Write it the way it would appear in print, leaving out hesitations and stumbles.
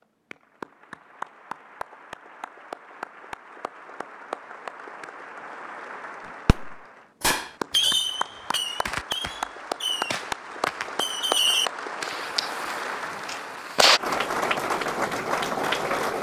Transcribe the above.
(no speech)